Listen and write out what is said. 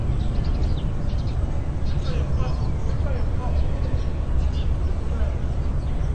(no speech)